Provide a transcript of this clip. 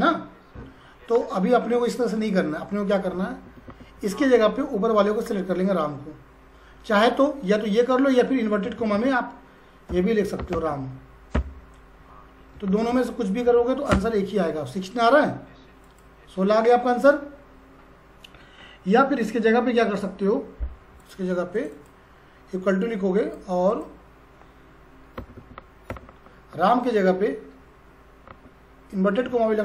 ना। तो अभी अपने को इस तरह से नहीं करना है, अपने को क्या करना है, इसके जगह पे ऊपर वाले को सिलेक्ट कर लेंगे राम को। चाहे तो या तो ये कर लो या फिर इन्वर्टेड कोमा में आप ये भी लिख सकते हो राम। तो दोनों में से कुछ भी करोगे तो आंसर एक ही आएगा। 16 आ रहा है, 16 आ गया आपका आंसर। या फिर इसके जगह पे क्या कर सकते हो, इसके जगह पे इक्वल टू लिखोगे और राम के जगह पे इन्वर्टेड कोमा भी